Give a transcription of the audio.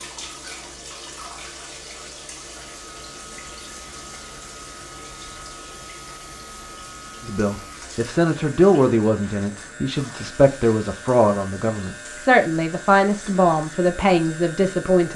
The bill. If Senator Dilworthy wasn't in it, he should suspect there was a fraud on the government. Certainly the finest balm for the pangs of disappointment.